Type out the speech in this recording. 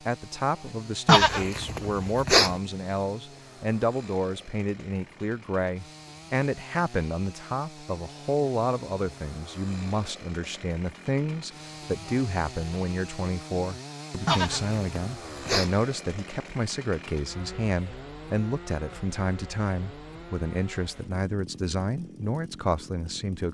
At the top of the staircase were more palms and aloes and double doors painted in a clear gray. And it happened on the top of a whole lot of other things. You must understand the things that do happen when you're 24. He became silent again, and I noticed that he kept my cigarette case in his hand and looked at it from time to time with an interest that neither its design nor its costliness seemed to